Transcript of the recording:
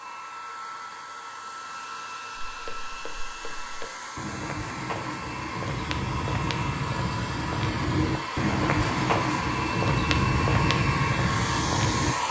(no speech)